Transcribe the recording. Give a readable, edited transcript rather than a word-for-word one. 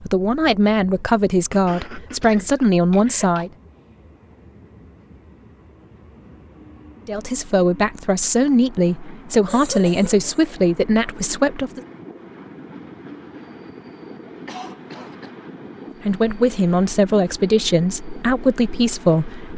The one-eyed man recovered his guard, sprang suddenly on one side, dealt his foe a back thrust so neatly, so heartily, and so swiftly that Nat was swept off and went with him on several expeditions, outwardly peaceful,